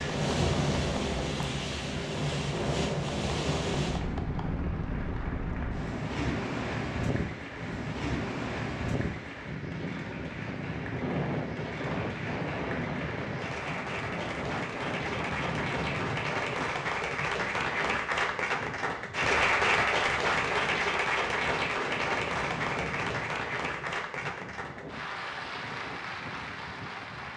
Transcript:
(no speech)